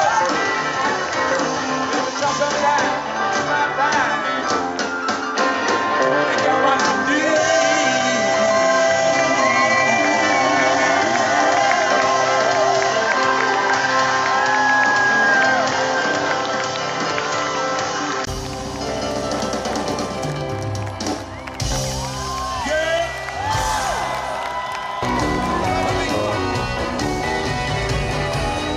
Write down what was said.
(no speech)